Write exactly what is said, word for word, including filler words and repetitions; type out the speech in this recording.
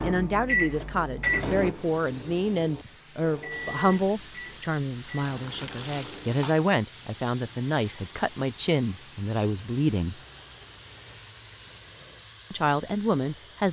And undoubtedly this cottage was very poor and mean and, er, humble. Charmian smiled and shook her head. Yet as I went, I found that the knife had cut my chin and that I was bleeding. Child and woman has